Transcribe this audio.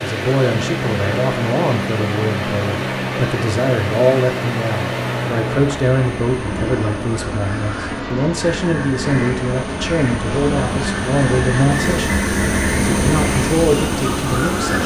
As a boy on shipboard, I had often longed for the word "go," but the desire had all left me now, for I crouched down in the boat and covered my face with my hands. In one session of the Assembly to elect a chairman to hold office longer than that session, as it could not control or dictate to the next session.